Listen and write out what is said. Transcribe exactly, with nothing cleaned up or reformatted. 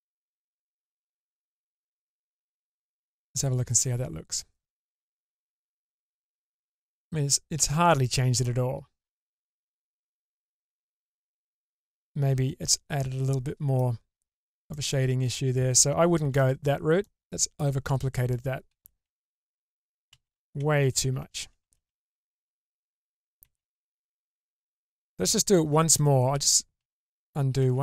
Let's have a look and see how that looks. I mean, it's, it's hardly changed it at all. Maybe it's added a little bit more of a shading issue there. So I wouldn't go that route. That's overcomplicated that way too much. Let's just do it once more. I'll just undo one.